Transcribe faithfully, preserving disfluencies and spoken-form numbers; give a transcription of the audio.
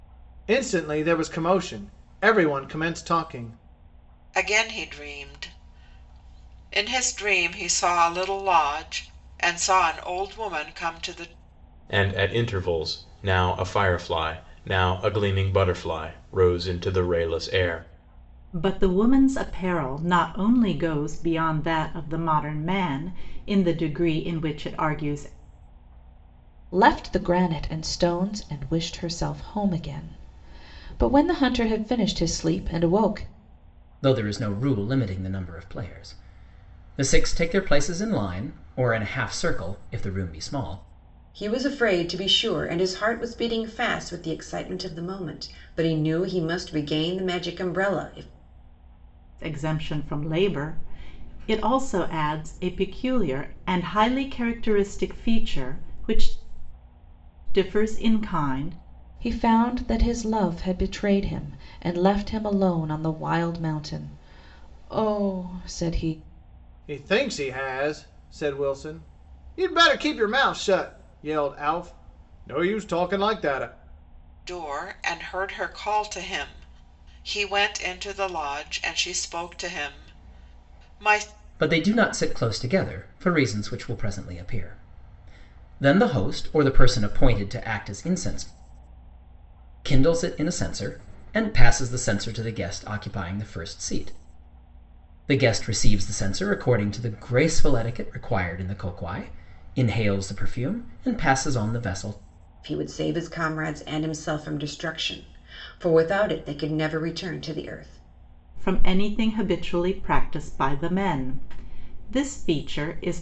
Instantly there was commotion. Every one commenced talking. Again he dreamed. In his dream he saw a little lodge, and saw an old woman come to the... And at intervals, now a firefly, now a gleaming butterfly, rose into the rayless air. But the woman's apparel not only goes beyond that of the modern man, in the degree in which it argues... left the granite and stones and wished herself home again. But when the hunter had finished his sleep and awoke... Though there is no rule limiting the number of players. The six take their places in line, or in a half circle, if the room be small. He was afraid, to be sure, and his heart was beating fast with the excitement of the moment, but he knew he must regain the magic umbrella if... exemption from labor. It also adds a peculiar and highly characteristic feature which differs in kind. He found that his love had betrayed him and left him alone on the wild mountain. "Oh," said he. "He thinks he has," said Wilson. "You'd better keep your mouth shut," yelled Alf. "No use talking like that." Door and heard her call to him. He went into the lodge and she spoke to him. My... But they do not sit close together, for reasons which will presently appear. Then the host, or the person appointed to act as incense, kindles it in a censer, and passes the censer to the guest occupying the first seat. The guest receives the censer according to the graceful etiquette required in the Kokwai, inhales the perfume, and passes on the vessel. He would save his comrades and himself from destruction, for without it they could never return to the earth. From anything habitually practiced by the men. This feature is